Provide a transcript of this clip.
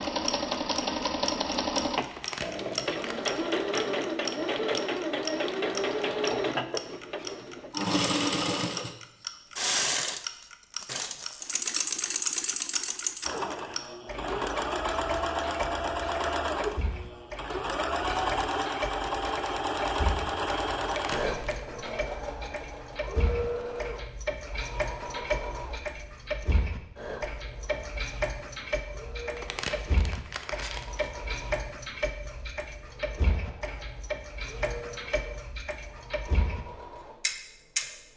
(no speech)